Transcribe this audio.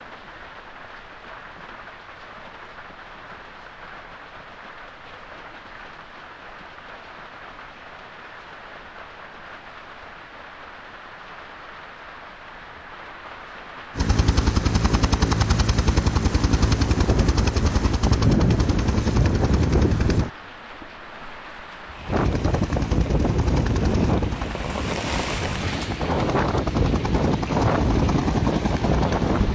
(no speech)